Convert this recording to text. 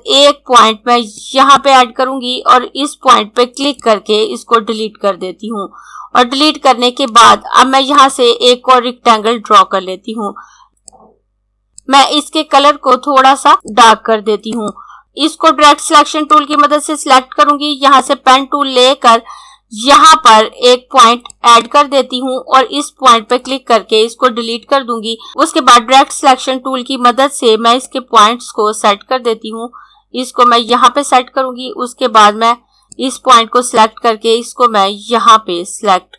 एक पॉइंट मैं यहाँ पे ऐड करूंगी और इस पॉइंट पे क्लिक करके इसको डिलीट कर देती हूँ। और डिलीट करने के बाद अब मैं यहाँ से एक और रेक्टेंगल ड्रॉ कर लेती हूँ। मैं इसके कलर को थोड़ा सा डार्क कर देती हूँ। इसको डायरेक्ट सिलेक्शन टूल की मदद से सिलेक्ट करूंगी। यहाँ से पेन टूल लेकर यहाँ पर एक पॉइंट ऐड कर देती हूँ और इस पॉइंट पे क्लिक करके इसको डिलीट कर दूंगी। उसके बाद डायरेक्ट सिलेक्शन टूल की मदद से मैं इसके पॉइंट्स को सेट कर देती हूँ। इसको मैं यहाँ पे सेट करूंगी। उसके बाद मैं इस पॉइंट को सिलेक्ट करके इसको मैं यहाँ पे सिलेक्ट